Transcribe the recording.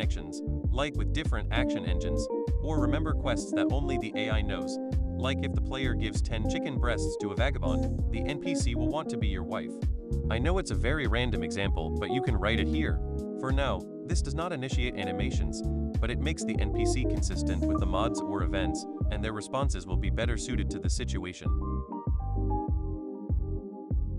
connections, like with different action engines, or remember quests that only the AI knows. Like if the player gives 10 chicken breasts to a vagabond, the NPC will want to be your wife. I know it's a very random example, but you can write it here. For now, this does not initiate animations, but it makes the NPC consistent with the mods or events, and their responses will be better suited to the situation.